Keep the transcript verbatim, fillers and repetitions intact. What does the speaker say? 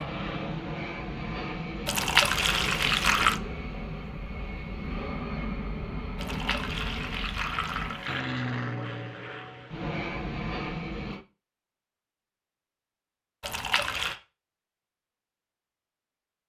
(no speech)